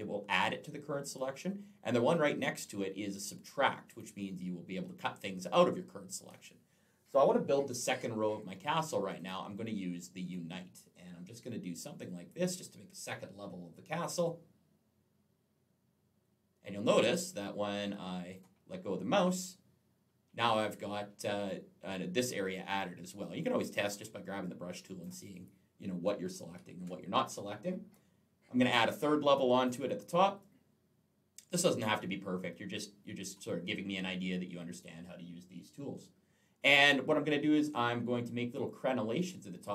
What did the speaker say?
it will add it to the current selection. And the one right next to it is a subtract, which means you will be able to cut things out of your current selection. So I want to build the second row of my castle right now. I'm going to use the unite. And I'm just going to do something like this just to make a second level of the castle. And you'll notice that when I let go of the mouse, now I've got this area added as well. You can always test just by grabbing the brush tool and seeing, you know, what you're selecting and what you're not selecting. I'm going to add a third level onto it at the top. This doesn't have to be perfect. You're just sort of giving me an idea that you understand how to use these tools. And what I'm going to do is I'm going to make little crenellations at the top.